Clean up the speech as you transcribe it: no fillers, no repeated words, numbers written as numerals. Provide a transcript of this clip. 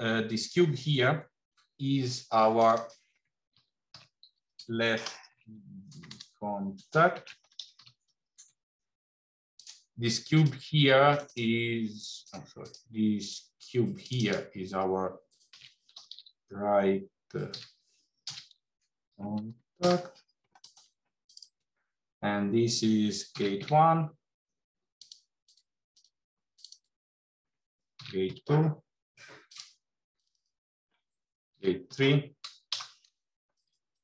this cube here is our left contact. This cube here is, this cube here is our right contact. And this is gate 1, gate 2, gate 3,